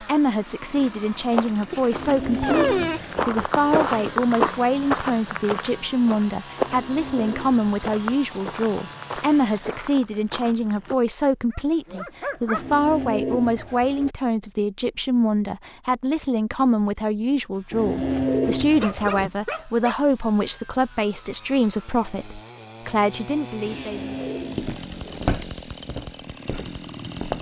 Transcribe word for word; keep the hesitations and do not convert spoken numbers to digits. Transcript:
Emma had succeeded in changing her voice so completely that the faraway, almost wailing tones of the Egyptian wonder had little in common with her usual drawl. Emma had succeeded in changing her voice so completely that the faraway, almost wailing tones of the Egyptian wonder had little in common with her usual drawl. The students, however, were the hope on which the club based its dreams of profit. Claire, she didn't believe they...